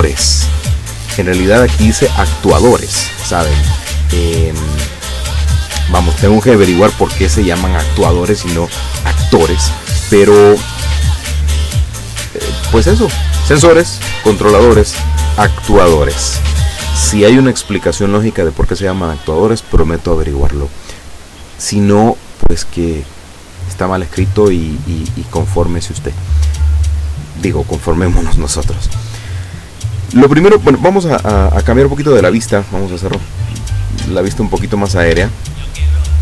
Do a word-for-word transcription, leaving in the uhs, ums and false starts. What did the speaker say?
En realidad aquí dice actuadores, ¿saben? Eh, vamos, tengo que averiguar por qué se llaman actuadores y no actores. Pero, eh, pues eso, sensores, controladores, actuadores. Si hay una explicación lógica de por qué se llaman actuadores, prometo averiguarlo. Si no, pues que está mal escrito y, y, y confórmese usted. Digo, conformémonos nosotros. Lo primero, bueno, vamos a, a, a cambiar un poquito de la vista. Vamos a hacer la vista un poquito más aérea.